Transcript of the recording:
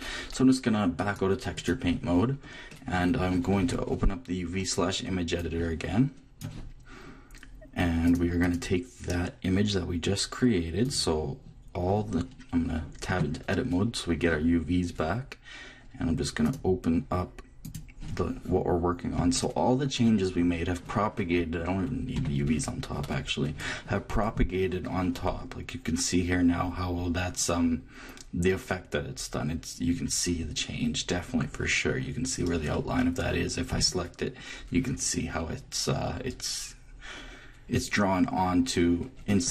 So I'm just gonna back out of texture paint mode, and I'm going to open up the V/image editor again. And we are going to take that image that we just created, so I'm going to tab into edit mode so we get our UVs back, and I'm just going to open up what we're working on. So all the changes we made have propagated. I don't even need the UVs on top, actually, have propagated on top. Like you can see here now how that's the effect that it's done. You can see the change, definitely, for sure. You can see where the outline of that is. If I select it, you can see how it's drawn onto